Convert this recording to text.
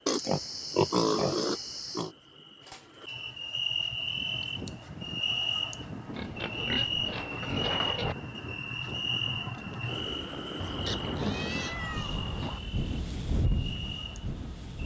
(no speech)